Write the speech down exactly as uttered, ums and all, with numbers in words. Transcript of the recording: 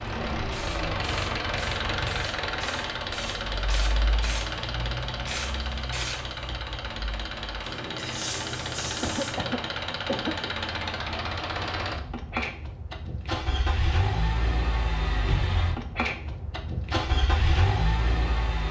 (no speech)